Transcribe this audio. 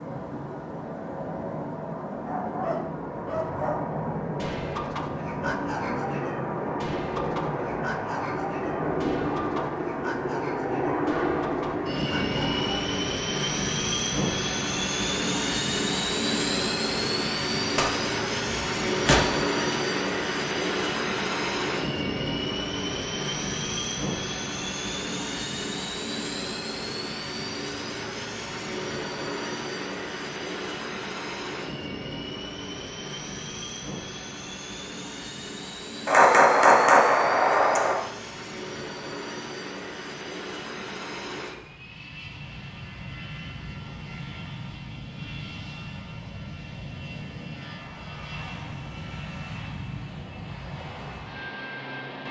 (no speech)